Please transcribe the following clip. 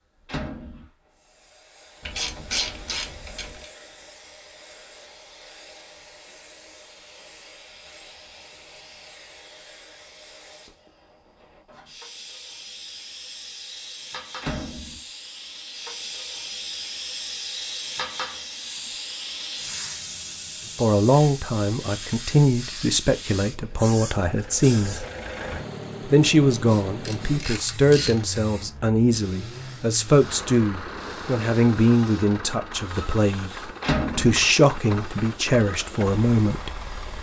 For a long time I continued to speculate upon what I had seen. Then she was gone, and people stirred themselves uneasily, as folks do when having been within touch of the plague, too shocking to be cherished for a moment.